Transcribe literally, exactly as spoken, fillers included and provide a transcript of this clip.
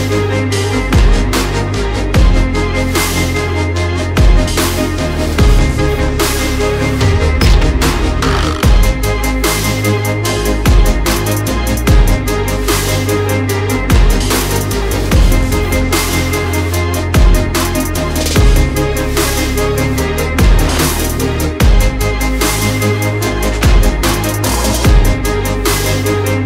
(no speech)